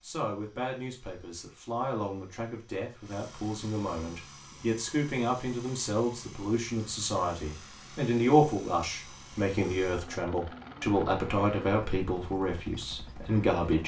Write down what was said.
So, with bad newspapers that fly along the track of death without pausing a moment, yet scooping up into themselves the pollution of society, and in the awful rush, making the earth tremble, to all appetite of our people for refuse and garbage.